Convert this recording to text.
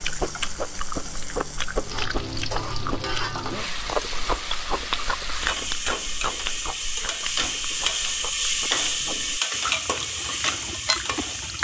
(no speech)